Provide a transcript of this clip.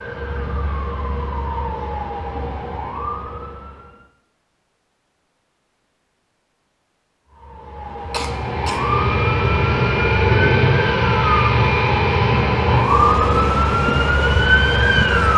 (no speech)